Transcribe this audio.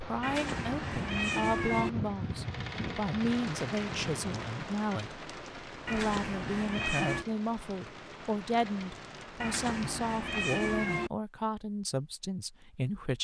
prying open the oblong box by means of a chisel and mallet, the latter being apparently muffled or deadened by some soft woolen or cotton substance in which